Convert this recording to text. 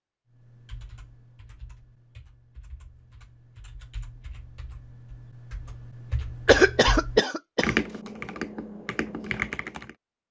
(no speech)